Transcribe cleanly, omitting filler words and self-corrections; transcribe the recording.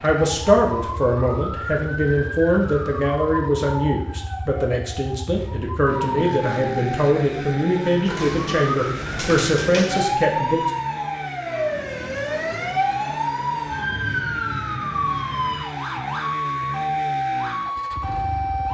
I was startled for a moment, having been informed that the gallery was unused, but the next instant it occurred to me that I had been told it communicated with a chamber where Sir Francis kept books.